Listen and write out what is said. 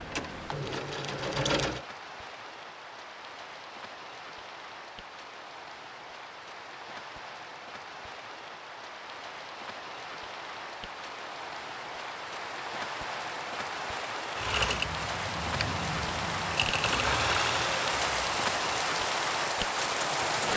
(no speech)